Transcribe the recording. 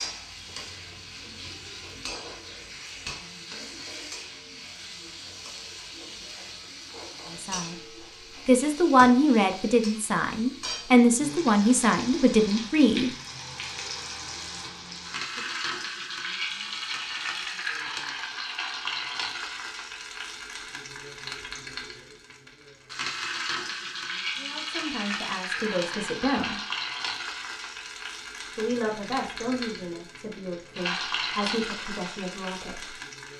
This is the one he read but didn't sign, and this is the one he signed but didn't read. We have sometimes to ask the ghost to sit down. But we love her best, don't we, Eunice? Said the old king, as he took possession of the locket.